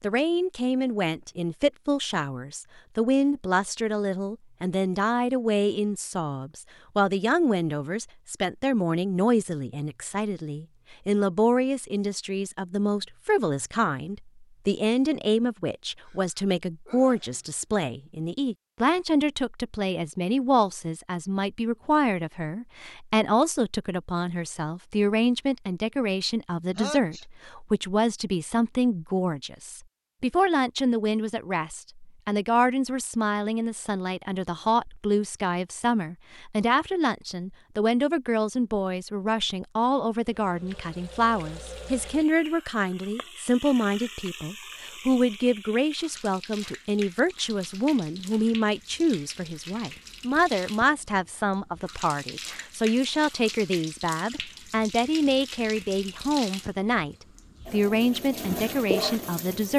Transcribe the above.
The rain came and went in fitful showers. The wind blustered a little and then died away in sobs, while the young Wendovers spent their morning noisily and excitedly, in laborious industries of the most frivolous kind, the end and aim of which was to make a gorgeous display in the east. Blanche undertook to play as many waltzes as might be required of her, and also took it upon herself the arrangement and decoration of the dessert, which was to be something gorgeous. Before luncheon the wind was at rest, and the gardens were smiling in the sunlight under the hot blue sky of summer, and after luncheon the Wendover girls and boys were rushing all over the garden cutting flowers. His kindred were kindly, simple-minded people, who would give gracious welcome to any virtuous woman whom he might choose for his wife. Mother must have some of the party, so you shall take her these, Bab, and Betty may carry baby home for the night. The arrangement and decoration of the dessert.